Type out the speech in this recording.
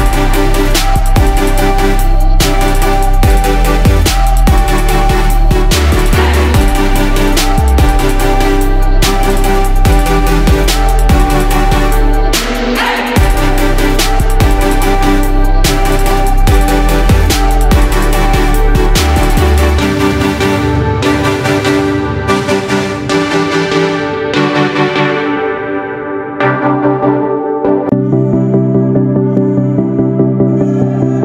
(no speech)